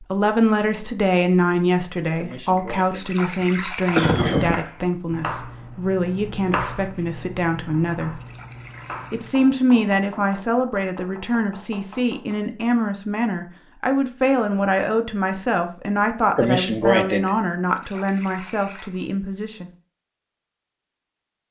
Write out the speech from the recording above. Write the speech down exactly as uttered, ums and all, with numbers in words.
Eleven letters today and nine yesterday, all couched in the same strain of ecstatic thankfulness. Really, you can't expect me to sit down to another. It seemed to me that if I celebrated the return of C C in an amorous manner, I would fail in what I owed to myself, and I thought that I was bound in honor not to lend myself to the imposition.